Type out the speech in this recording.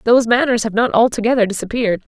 Those manners have not altogether disappeared.